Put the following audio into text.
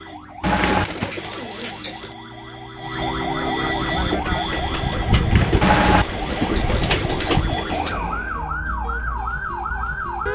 (no speech)